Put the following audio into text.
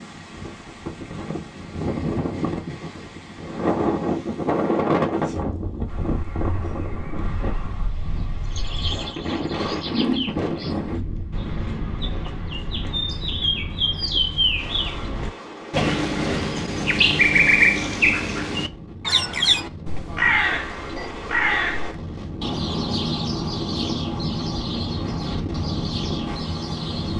(no speech)